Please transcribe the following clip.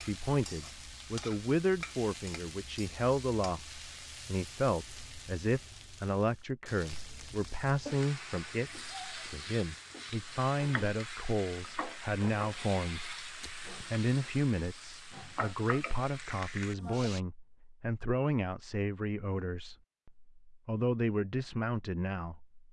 She pointed with a withered forefinger which she held aloft, and he felt as if an electric current were passing from it to him. A fine bed of coals had now formed, and in a few minutes a great pot of coffee was boiling and throwing out savory odors. Although they were dismounted now,